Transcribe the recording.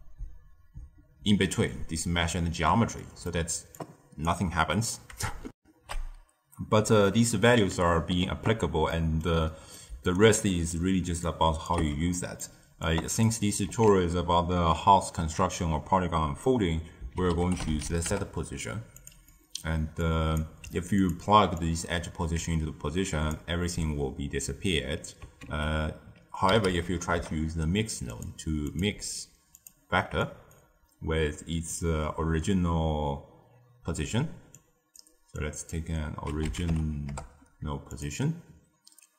in between this mesh and the geometry, so that nothing happens. But these values are being applicable, and the rest is really just about how you use that. Since this tutorial is about the house construction or polygon unfolding, we're going to use the set position. And if you plug this edge position into the position, everything will be disappeared. However, if you try to use the mix node to mix vector with its original position, so let's take an original position,